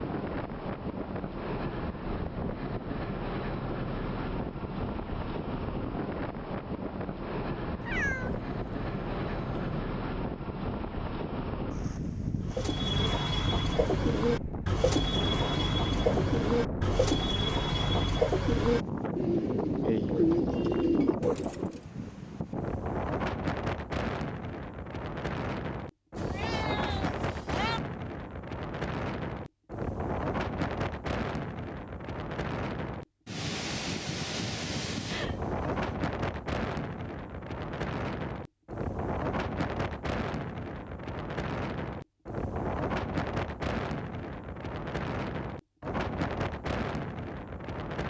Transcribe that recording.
(no speech)